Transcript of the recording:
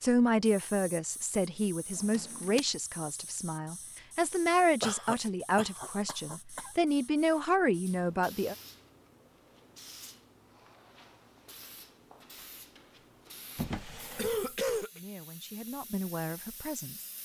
"So, my dear Fergus," said he with his most gracious cast of smile, "as the marriage is utterly out of question, there need be no hurry, you know, about the..." near when she had not been aware of her presence.